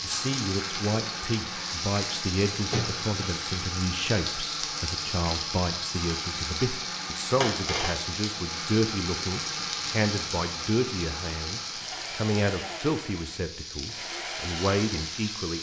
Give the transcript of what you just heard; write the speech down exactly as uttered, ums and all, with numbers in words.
to see with its white teeth bites the edges of the condiments into new shapes as a child bites the edges of a biscuit. The souls of the passengers were dirty looking, handled by dirtier hands, coming out of filthy receptacles and weighed in equally